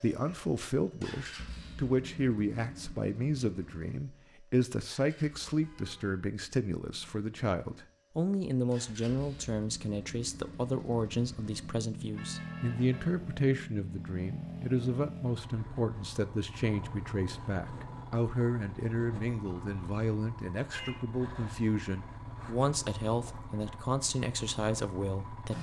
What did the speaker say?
The unfulfilled wish, to which he reacts by means of the dream, is the psychic sleep-disturbing stimulus for the child. Only in the most general terms can I trace the other origins of these present views. In the interpretation of the dream, it is of utmost importance that this change be traced back, outer and inner mingled in violent, inextricable confusion. Once at health and that constant exercise of will, that